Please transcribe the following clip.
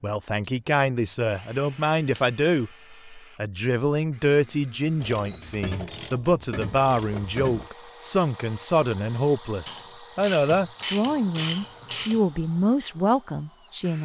Well, thank you kindly, sir. I don't mind if I do. A drivelling, dirty gin joint fiend, the butt of the barroom joke, sunk and sodden and hopeless. I know that. Drawing room, you will be most welcome, she announced.